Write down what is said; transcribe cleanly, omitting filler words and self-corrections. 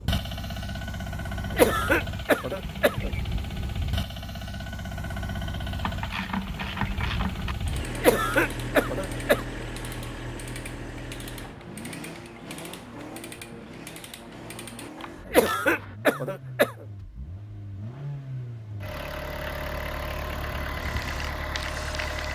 (no speech)